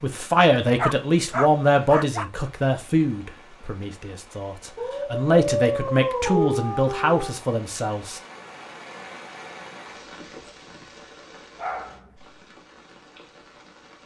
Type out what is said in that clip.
With fire they could at least warm their bodies and cook their food, Prometheus thought, and later they could make tools and build houses for themselves.